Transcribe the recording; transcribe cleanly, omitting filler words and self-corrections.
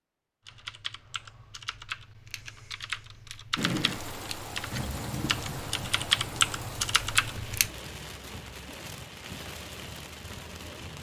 (no speech)